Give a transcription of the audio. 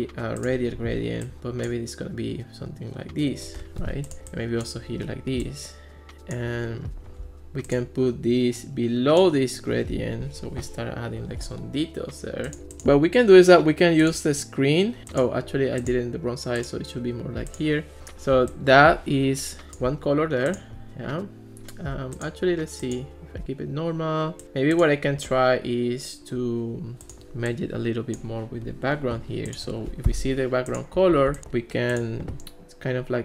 radial gradient, but maybe it's gonna be something like this, right? And maybe also here like this, and we can put this below this gradient, so we start adding like some details there. What we can do is that we can use the screen. Oh, actually I did it in the wrong side, so it should be more like here. So that is one color there. Yeah. Actually, let's see if I keep it normal. Maybe what I can try is to match it a little bit more with the background here. So if we see the background color, we can kind of like